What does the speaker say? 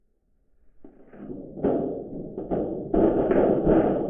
(no speech)